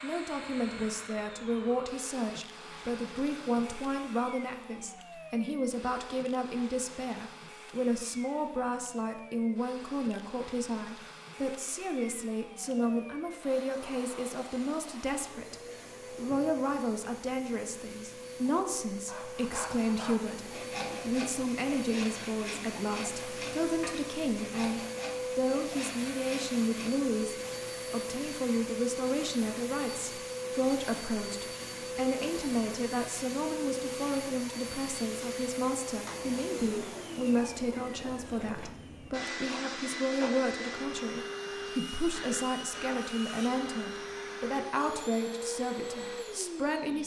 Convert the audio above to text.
No document was there to reward his search, but the brief one twined round the necklace, and he was about giving up in despair, when a small brass light in one corner caught his eye. "But seriously, Solomon, I'm afraid your case is of the most desperate. Royal rivals are dangerous things." "Nonsense!" exclaimed Hubert, with some energy in his voice at last. "Go then to the king, and, though his mediation with Louise, obtain for you the restoration of your rights." George approached, and intimated that Solomon was to follow him to the presence of his master. "He may be. We must take our chance for that. But we have his royal word to the contrary." He pushed aside the skeleton and entered, but that outraged servitor sprang in his